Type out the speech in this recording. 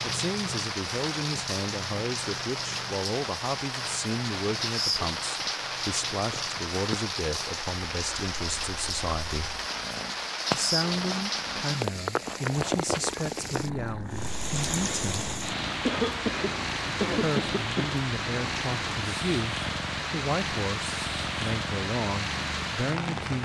It seems as if he held in his hand a hose with which, while all the harpies of sin were working at the pumps, he splashed the waters of death upon the best interests of society. A sounding chimera in which he suspects the reality impedes him. First, leaving the bare chalk to the view, the white horse, length along, bearing the king